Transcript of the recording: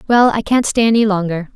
Well, I can't stay any longer.